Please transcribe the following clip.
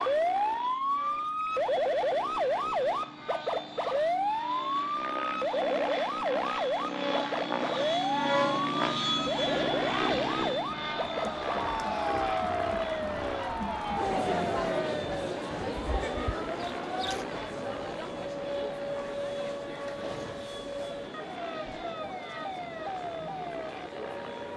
(no speech)